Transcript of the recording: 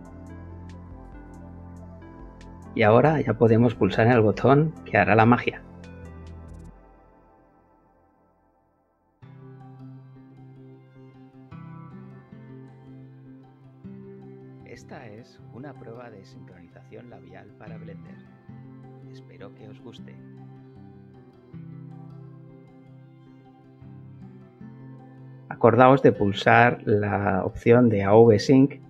Y ahora ya podemos pulsar en el botón que hará la magia. Esta es una prueba de sincronización labial para Blender. Espero que os guste. Acordaos de pulsar la opción de AV Sync